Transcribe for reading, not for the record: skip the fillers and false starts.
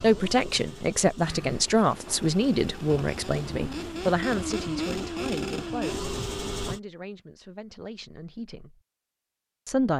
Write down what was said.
No protection, except that against drafts, was needed, Warmer explained to me, for the Han cities were entirely enclosed, with splendid arrangements for ventilation and heating. Sundial